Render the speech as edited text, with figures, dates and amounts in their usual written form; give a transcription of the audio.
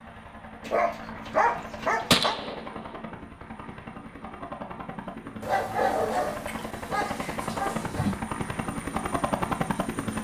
(no speech)